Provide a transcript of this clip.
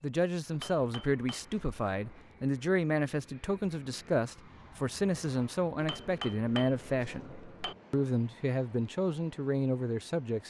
The judges themselves appeared to be stupefied, and the jury manifested tokens of disgust for cynicism so unexpected in a man of fashion. Prove them to have been chosen to reign over their subjects